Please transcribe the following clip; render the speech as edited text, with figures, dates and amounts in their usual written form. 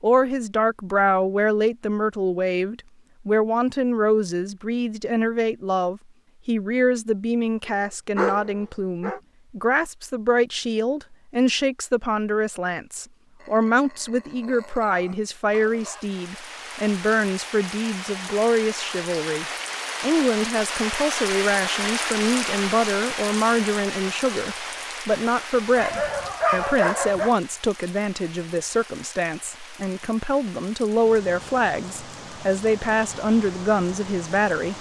O'er his dark brow, where late the myrtle waved, where wanton roses breathed enervate love, he rears the beaming casque and nodding plume, grasps the bright shield, and shakes the ponderous lance, or mounts with eager pride his fiery steed, and burns for deeds of glorious chivalry. England has compulsory rations for meat and butter or margarine and sugar, but not for bread. Their prince at once took advantage of this circumstance, and compelled them to lower their flags, as they passed under the guns of his battery,